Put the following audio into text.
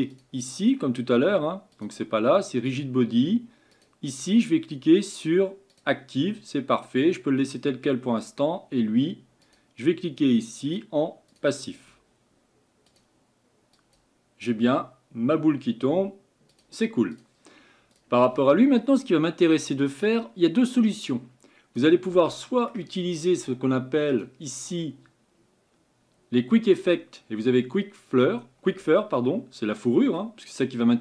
ici, comme tout à l'heure, hein. Donc c'est pas là, c'est Rigid Body. Ici, je vais cliquer sur Active, c'est parfait. Je peux le laisser tel quel pour l'instant. Et lui, je vais cliquer ici en passif. J'ai bien ma boule qui tombe, c'est cool. Par rapport à lui, maintenant, ce qui va m'intéresser de faire, il y a deux solutions. Vous allez pouvoir soit utiliser ce qu'on appelle ici les Quick Effects, et vous avez Quick Fur, pardon, c'est la fourrure, hein, parce que c'est ça qui va m'intéresser.